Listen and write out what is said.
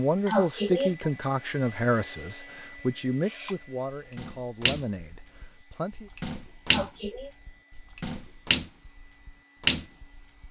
Wonderful sticky concoction of Harris's, which you mixed with water and called lemonade. Plenty.